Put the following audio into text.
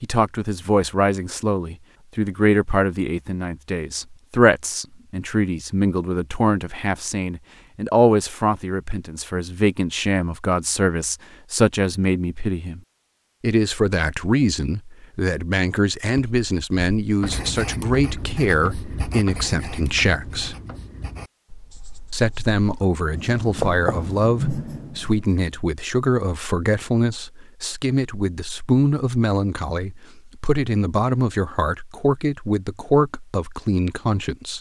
He talked with his voice rising slowly through the greater part of the 8th and 9th days. Threats, entreaties mingled with a torrent of half-sane and always frothy repentance for his vacant sham of God's service, such as made me pity him. It is for that reason that bankers and businessmen use such great care in accepting checks. Set them over a gentle fire of love, sweeten it with sugar of forgetfulness, skim it with the spoon of melancholy, put it in the bottom of your heart, cork it with the cork of clean conscience.